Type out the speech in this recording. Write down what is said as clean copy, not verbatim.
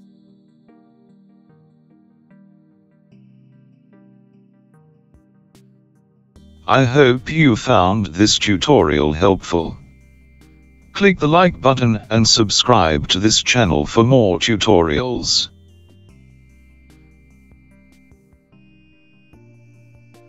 I hope you found this tutorial helpful. Click the like button and subscribe to this channel for more tutorials.